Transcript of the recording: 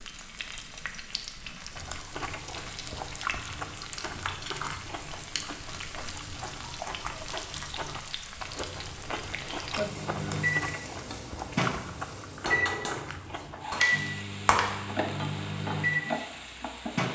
(no speech)